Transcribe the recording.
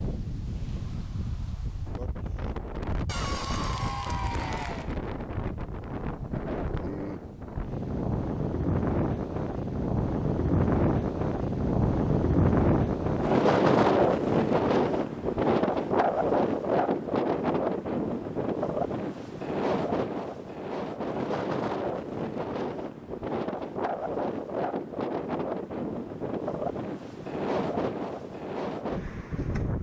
Ok. Mm,